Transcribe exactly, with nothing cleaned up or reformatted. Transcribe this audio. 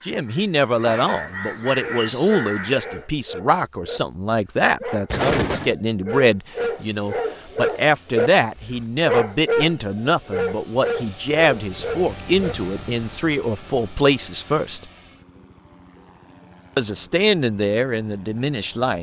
Jim, he never let on, but what it was only just a piece of rock or something like that. That's how he was getting into bread, you know. But after that, he never bit into nothing but what he jabbed his fork into it in three or four places first. I was standing there in the diminished light.